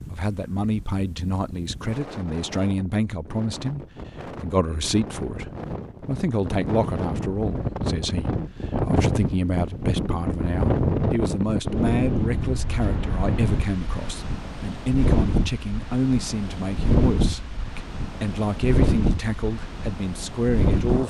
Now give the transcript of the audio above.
I've had that money paid to Knightley's credit in the Australian bank I promised him, and got a receipt for it. I think I'll take Lockett after all, says he, after thinking about it best part of an hour. He was the most mad, reckless character I ever came across, and any kind of checking only seemed to make him worse. And like everything he tackled, had been squaring it all